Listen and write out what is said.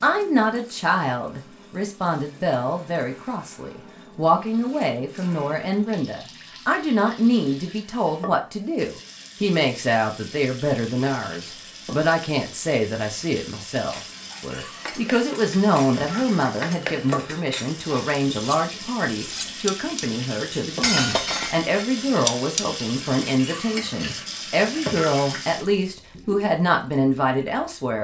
"I'm not a child," responded Belle very crossly, walking away from Nora and Brenda. "I do not need to be told what to do." "He makes out that they are better than ours, but I can't say that I see it myself," because it was known that her mother had given her permission to arrange a large party to accompany her to the game, and every girl was hoping for an invitation, every girl, at least, who had not been invited elsewhere.